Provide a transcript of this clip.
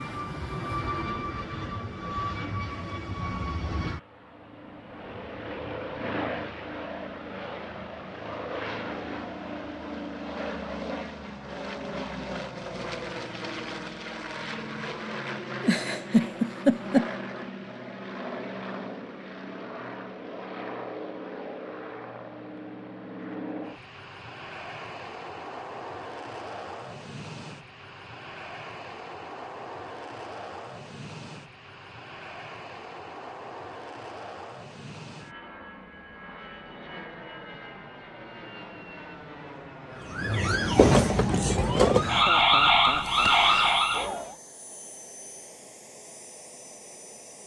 (no speech)